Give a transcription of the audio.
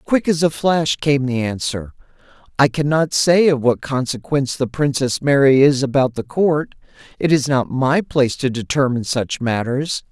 Quick as a flash came the answer. I cannot say of what consequence the Princess Mary is about the court. It is not my place to determine such matters.